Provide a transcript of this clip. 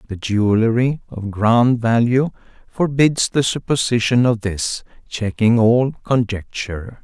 The jewelry of grand value forbids the supposition of this, checking all conjecture.